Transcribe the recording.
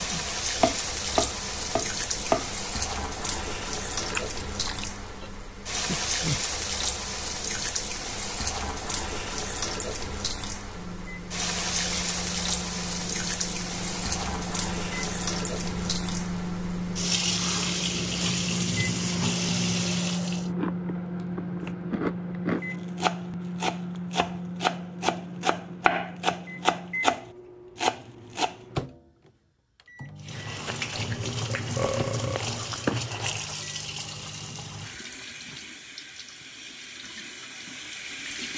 (no speech)